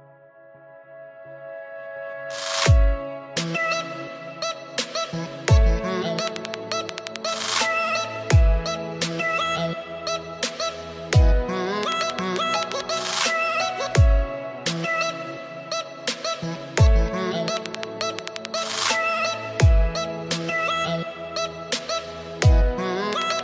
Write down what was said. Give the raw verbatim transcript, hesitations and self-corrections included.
(no speech)